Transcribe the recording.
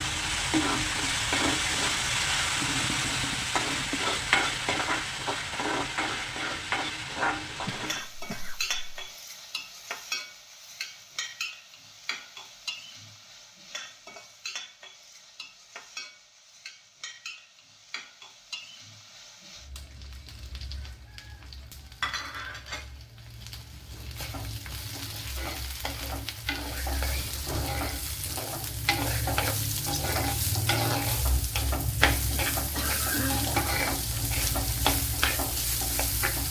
(no speech)